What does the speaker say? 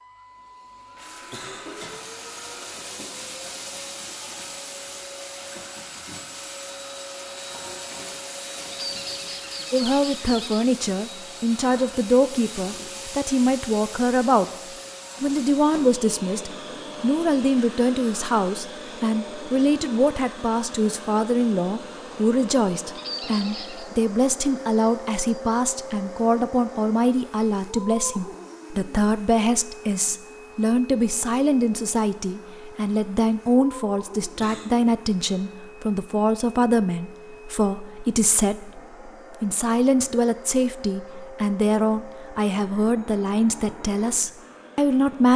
Give her with her furniture in charge of the doorkeeper that he might walk her about. When the Diwan was dismissed, Nur al-Din returned to his house and related what had passed to his father-in-law, who rejoiced, and they blessed him aloud as he passed and called upon Almighty Allah to bless him. The third behest is, learn to be silent in society and let thine own faults distract thine attention from the faults of other men. For it is said, in silence dwelleth safety, and thereon I have heard the lines that tell us, I will not marry